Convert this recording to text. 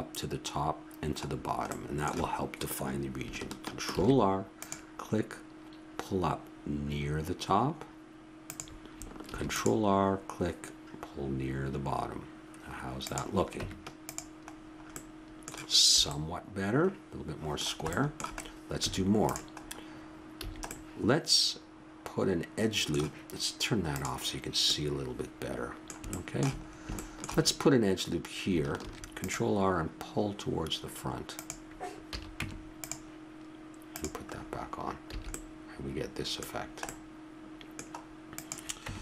to the top and to the bottom, and that will help define the region. Control R, click, pull up near the top. Control R, click, pull near the bottom. Now, how's that looking? Somewhat better, a little bit more square. Let's do more. Let's put an edge loop. Let's turn that off so you can see a little bit better. Okay, let's put an edge loop here. Control R and pull towards the front. And put that back on. And we get this effect.